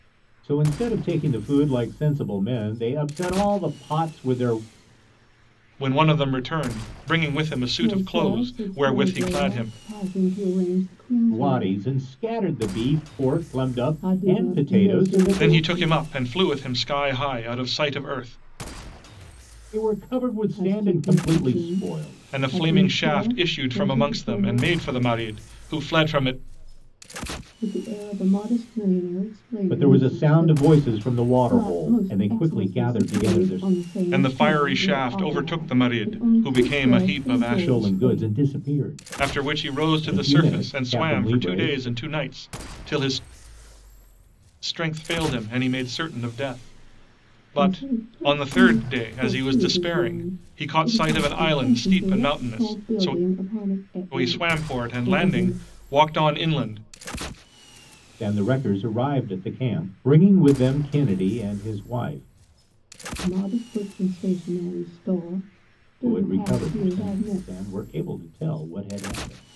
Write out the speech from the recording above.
So instead of taking the food like sensible men, they upset all the pots with their... When one of them returned, bringing with him a suit of clothes, wherewith he clad him, waddies, and scattered the beef, pork, plummed up, and potatoes. Then he took him up and flew with him sky high out of sight of earth. They were covered with sand and completely spoiled. And a flaming shaft issued from amongst them and made for the Marid, who fled from it. But there was a sound of voices from the waterhole, and they quickly gathered together their... And the fiery shaft overtook the Marid, who became a heap of ashes. Stolen goods and disappeared. After which he rose to the surface and swam for 2 days and 2 nights, till his strength failed him, and he made certain of death. But on the 3rd day, as he was despairing, he caught sight of an island steep and mountainous. So he swam for it, and landing, walked on inland. And the wreckers arrived at the camp, bringing with them Kennedy and his wife, who had recovered and were able to tell what had happened.